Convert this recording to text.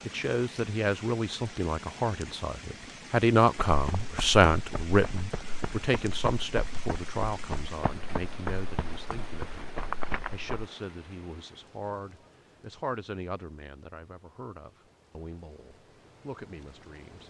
It shows that he has really something like a heart inside him. Had he not come, or sent, or written, or taken some step before the trial comes on to make you know that he was thinking of you, I should have said that he was as hard as any other man that I've ever heard of. Knowing Mole. Look at me, Mr. Eames.